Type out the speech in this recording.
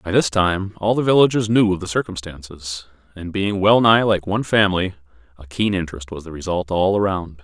By this time, all the villagers knew of the circumstances, and being well nigh like one family, a keen interest was the result all around.